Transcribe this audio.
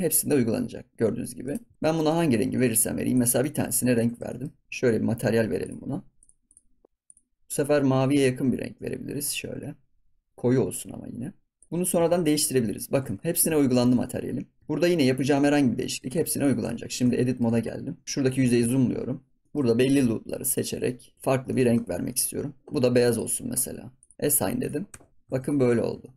hepsinde uygulanacak gördüğünüz gibi. Ben buna hangi rengi verirsem vereyim. Mesela bir tanesine renk verdim. Şöyle bir materyal verelim buna. Bu sefer maviye yakın bir renk verebiliriz. Şöyle. Koyu olsun ama yine. Bunu sonradan değiştirebiliriz. Bakın hepsine uygulandı materyalim. Burada yine yapacağım herhangi bir değişiklik hepsine uygulanacak. Şimdi edit moda geldim. Şuradaki yüzeyi zoomluyorum. Burada belli loop'ları seçerek farklı bir renk vermek istiyorum. Bu da beyaz olsun mesela. Assign dedim. Bakın böyle oldu.